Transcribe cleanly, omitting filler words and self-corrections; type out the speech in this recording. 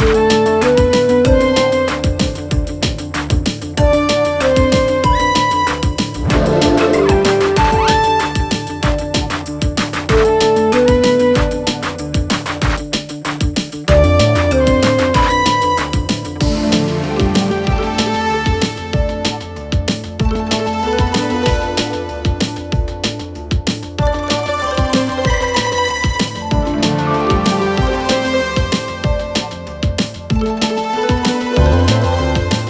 (no speech)